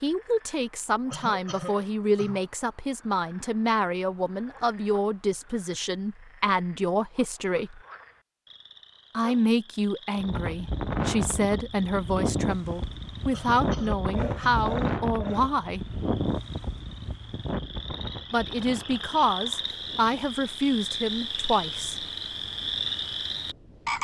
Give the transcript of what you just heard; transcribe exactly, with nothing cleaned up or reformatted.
He will take some time before he really makes up his mind to marry a woman of your disposition and your history. I make you angry, she said, and her voice trembled, without knowing how or why. But it is because I have refused him twice.